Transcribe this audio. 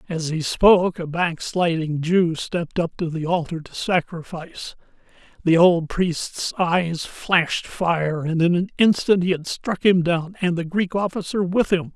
As he spoke, a backsliding Jew stepped up to the altar to sacrifice. The old priest's eyes flashed fire, and in an instant he had struck him down, and the Greek officer with him.